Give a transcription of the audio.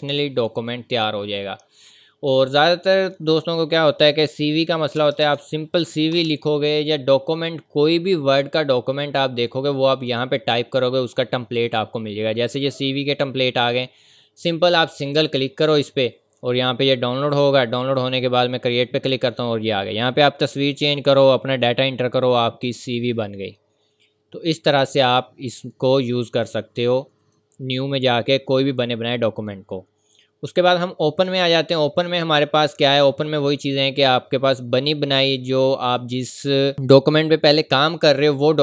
Finally document तैयार हो जाएगा। और ज़्यादातर दोस्तों को क्या होता है कि CV का मसला होता है, आप सिंपल CV लिखोगे या डॉक्यूमेंट कोई भी वर्ड का डॉक्यूमेंट आप देखोगे वो आप यहाँ पे टाइप करोगे, उसका टेम्पलेट आपको मिल जाएगा। जैसे ये CV के टेम्पलेट आ गए, सिंपल आप सिंगल क्लिक करो इस पर और यहाँ पे ये डाउनलोड होगा। डाउनलोड होने के बाद मैं क्रिएट पे क्लिक करता हूँ और ये आ गया। यहाँ पे आप तस्वीर चेंज करो, अपना डाटा इंटर करो, आपकी CV बन गई। तो इस तरह से आप इसको यूज़ कर सकते हो न्यू में जाके कोई भी बने बनाए डॉक्यूमेंट को। उसके बाद हम ओपन में आ जाते हैं। ओपन में हमारे पास क्या है, ओपन में वही चीज़ें हैं कि आपके पास बनी बनाई जो आप जिस डॉक्यूमेंट पे पहले काम कर रहे हो वो